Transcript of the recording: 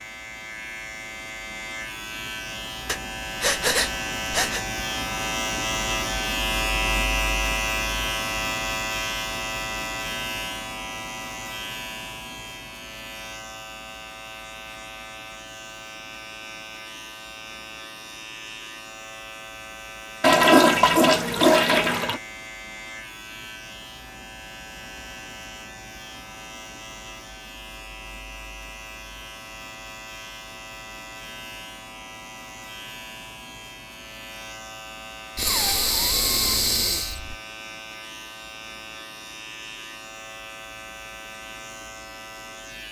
(no speech)